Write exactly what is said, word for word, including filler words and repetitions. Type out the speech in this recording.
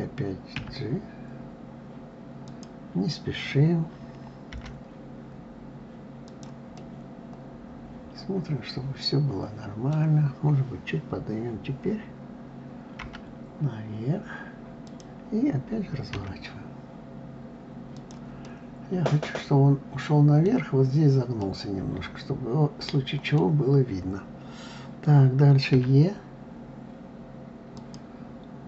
Опять G. Не спешим. Смотрим, чтобы все было нормально. Может быть, чуть поднимем теперь наверх. И опять разворачиваем. Я хочу, чтобы он ушел наверх. Вот здесь загнулся немножко, чтобы его в случае чего было видно. Так, дальше Е.